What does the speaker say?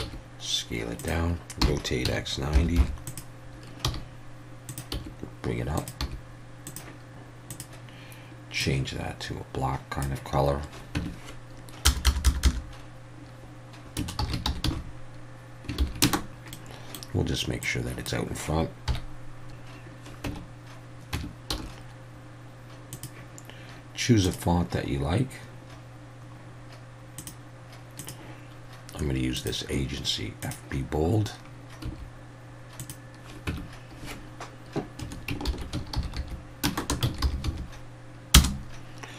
scale it down, rotate X90, bring it up, change that to a black kind of color. We'll just make sure that it's out in front. Choose a font that you like. I'm going to use this Agency FB Bold.